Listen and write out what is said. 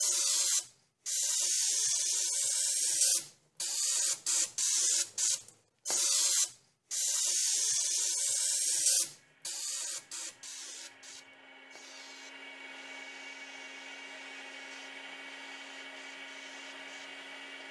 (no speech)